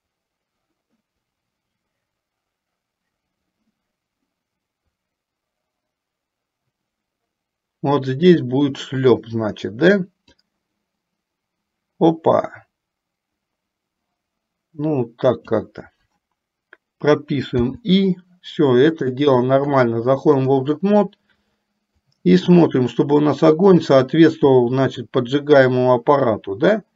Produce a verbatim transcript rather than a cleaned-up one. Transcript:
Вот здесь будет шлеп, значит, да? Опа. Ну, так как-то. Прописываем и. Все, это дело нормально. Заходим в Object Mode. И смотрим, чтобы у нас огонь соответствовал, значит, поджигаемому аппарату, да?